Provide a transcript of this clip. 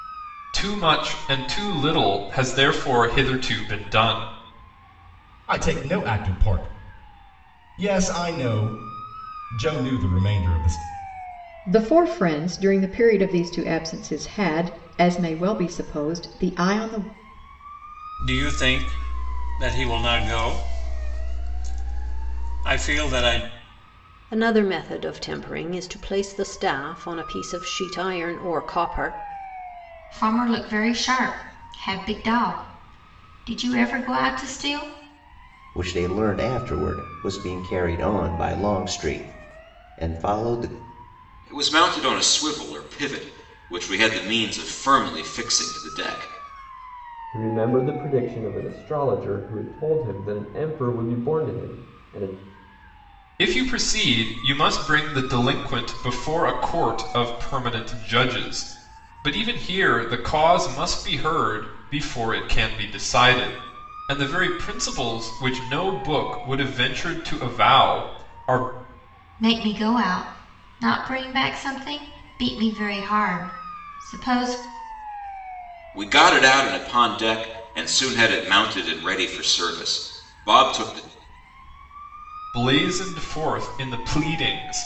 Too much and too little has therefore hitherto been done. I take no active part. Yes, I know. Joe knew the remainder of this. The four friends during the period of these two absences had, as may well be supposed, the eye on the... Do you think that he will not go? I feel that Another method of tempering is to place the staff on a piece of sheet iron or copper. Farmer look very sharp. Have big dog. Did you ever go out to steal? Which they learned afterward was being carried on by Longstreet, and followed the... It was mounted on a swivel or pivot, which we had the means of firmly fixing to the deck. He remembered the prediction of an astrologer who had told him that an emperor would be born to him, and If you proceed, you must bring the delinquent before a court of permanent judges. But even here the cause must be heard before it can be decided, and the very principles which no book would have ventured to avow are... Make me go out, not bring back something, beat me very hard. Suppose... We got it out and upon deck, and soon had it mounted and ready for service. Bob took the... blazoned forth in the pleadings